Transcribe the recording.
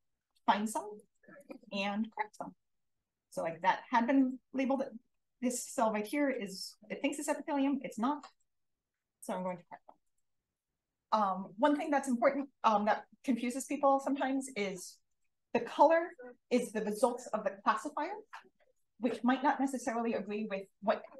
find some and correct some. So like that had been labeled, this cell right here is, it thinks it's epithelium, it's not. So I'm going to correct them. One thing that's important that confuses people sometimes is the color is the results of the classifier, which might not necessarily agree with what